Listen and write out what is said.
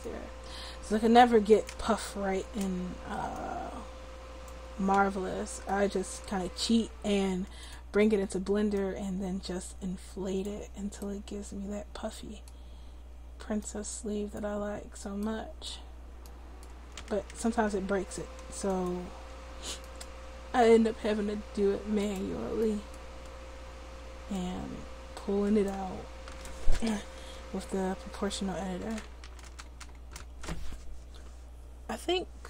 So I could never get Puff right in Marvelous. I just kind of cheat and bring it into Blender and then just inflate it until it gives me that puffy princess sleeve that I like so much. But sometimes it breaks it, so I end up having to do it manually and pulling it out with the proportional editor. I think